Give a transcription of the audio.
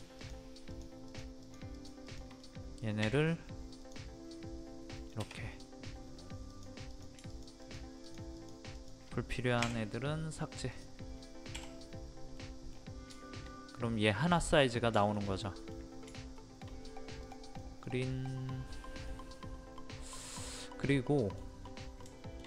얘네를 이렇게, 불필요한 애들은 삭제. 그럼 얘 하나 사이즈가 나오는 거죠. 그린, 그리고